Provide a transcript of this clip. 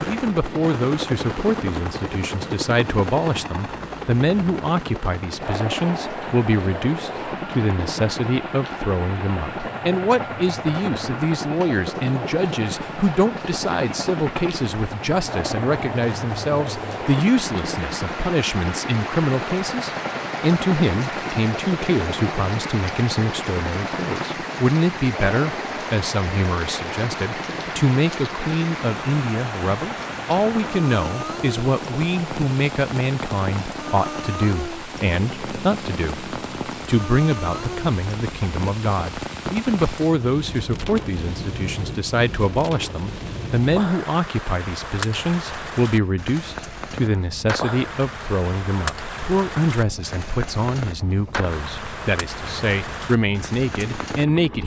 Even before those who support these institutions decide to abolish them, the men who occupy these positions will be reduced to the necessity of throwing them up. And what is the use of these lawyers and judges who don't decide civil cases with justice and recognize themselves the uselessness of punishments in criminal cases? And to him came 2 tailors who promised to make him some extraordinary clothes. Wouldn't it be better, as some humorists suggested, to make a Queen of India rubber? All we can know is what we who make up mankind ought to do, and not to do, to bring about the coming of the kingdom of God. Even before those who support these institutions decide to abolish them, the men who occupy these positions will be reduced to the necessity of throwing them up. Poor undresses and puts on his new clothes. That is to say, remains naked, and naked